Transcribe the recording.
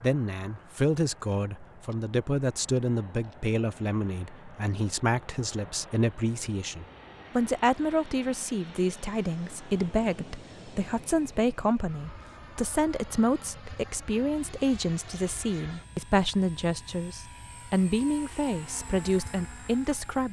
Then Nan filled his gourd from the dipper that stood in the big pail of lemonade, and he smacked his lips in appreciation. When the Admiralty received these tidings, it begged the Hudson's Bay Company to send its most experienced agents to the scene. His passionate gestures and beaming face produced an indescribable